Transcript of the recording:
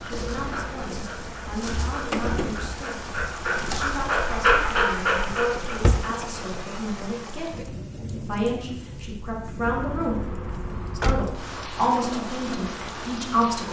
By inch, she crept round the room, startled, almost to fainting, each obstacle